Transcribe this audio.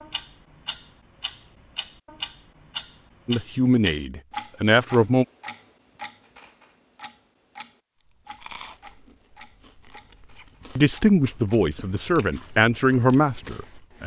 Human aid, and after a moment... distinguished the voice of the servant answering her master.